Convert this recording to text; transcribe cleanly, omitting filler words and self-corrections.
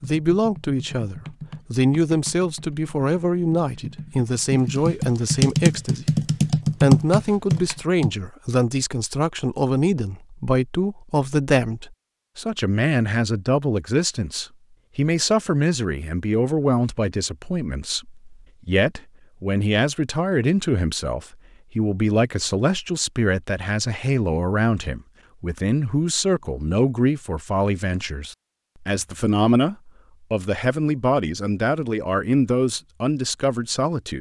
They belonged to each other. They knew themselves to be forever united in the same joy and the same ecstasy. And nothing could be stranger than this construction of an Eden by two of the damned. Such a man has a double existence. He may suffer misery and be overwhelmed by disappointments. Yet, when he has retired into himself, he will be like a celestial spirit that has a halo around him, within whose circle no grief or folly ventures. As the phenomena of the heavenly bodies undoubtedly are in those undiscovered solitudes,